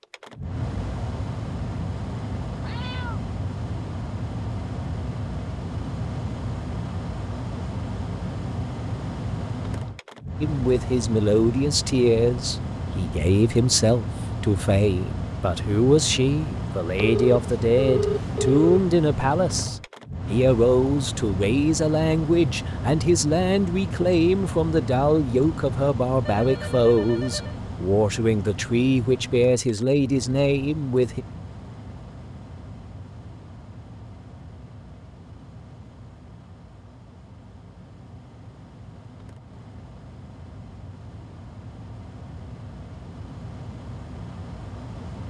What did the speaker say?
With his melodious tears, he gave himself to fame. But who was she, the lady of the dead, tombed in a palace? He arose to raise a language, and his land reclaim from the dull yoke of her barbaric foes, watering the tree which bears his lady's name with his...